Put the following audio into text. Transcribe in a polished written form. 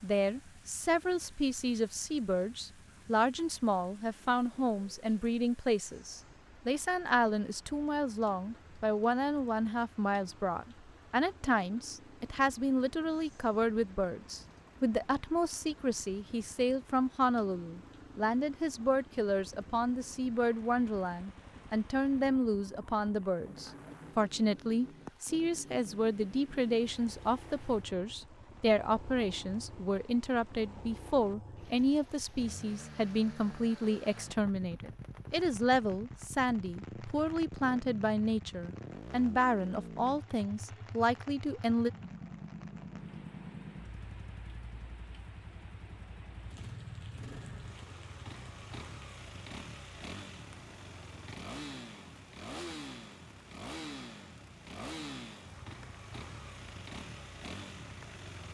There, several species of seabirds, large and small, have found homes and breeding places. Laysan Island is 2 miles long by 1.5 miles broad, and at times it has been literally covered with birds. With the utmost secrecy, he sailed from Honolulu, landed his bird killers upon the seabird wonderland, and turned them loose upon the birds. Fortunately, serious as were the depredations of the poachers, their operations were interrupted before any of the species had been completely exterminated. It is level, sandy, poorly planted by nature, and barren of all things likely to enlist.